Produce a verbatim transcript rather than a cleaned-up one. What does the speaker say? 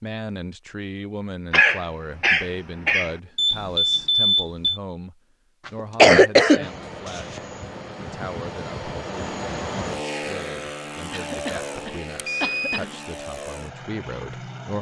Man and tree, woman and flower, babe and bud, palace, temple and home, nor high had stamped flash the tower that upholds and the gap between us touched the top on which we rode.